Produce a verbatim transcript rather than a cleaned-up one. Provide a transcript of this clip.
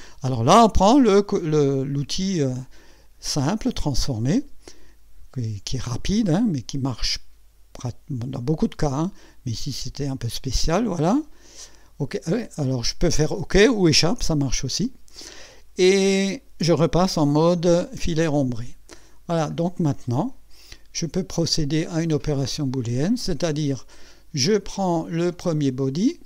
Alors là, on prend le, le, l'outil euh, simple, transformé, qui, qui est rapide, hein, mais qui marche dans beaucoup de cas, hein, mais ici c'était un peu spécial, voilà. Ok, alors je peux faire OK ou échappe, ça marche aussi. Et je repasse en mode filet ombré. Voilà, donc maintenant, je peux procéder à une opération booléenne, c'est-à-dire je prends le premier body,